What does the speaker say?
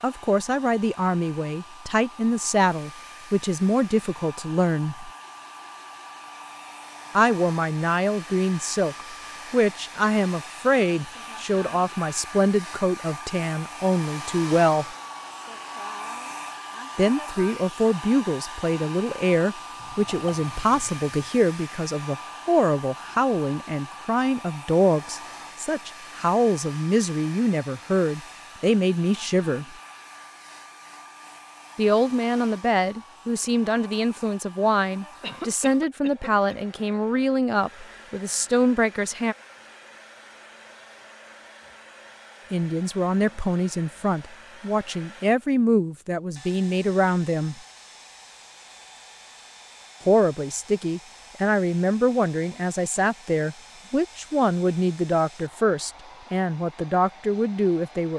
Of course, I ride the Army way, tight in the saddle, which is more difficult to learn. I wore my Nile green silk, which, I am afraid, showed off my splendid coat of tan only too well. Then 3 or 4 bugles played a little air, which it was impossible to hear because of the horrible howling and crying of dogs. Such howls of misery you never heard. They made me shiver. The old man on the bed, who seemed under the influence of wine, descended from the pallet and came reeling up with a stonebreaker's hammer. Indians were on their ponies in front, watching every move that was being made around them. Horribly sticky, and I remember wondering as I sat there which one would need the doctor first, and what the doctor would do if they were